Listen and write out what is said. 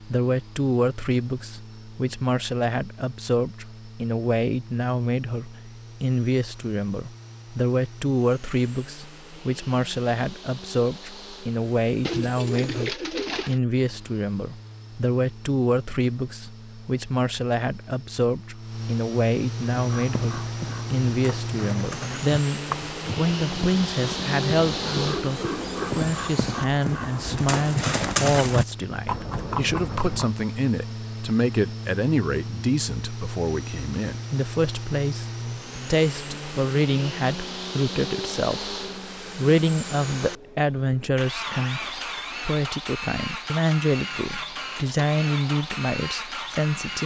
There were 2 or 3 books which Marcella had absorbed in a way it now made her envious to remember. There were 2 or 3 books which Marcella had absorbed in a way it now made her envious to remember. There were 2 or 3 books which Marcella had absorbed in a way it now made her envious to remember. Then, when the princess had held out a precious hand and smiled, all was delight. He should have put something in it to make it, at any rate, decent before we came in. In the first place, a taste for reading had rooted itself. Reading of the adventurous and poetical kind, evangelical, designed indeed by its sensitive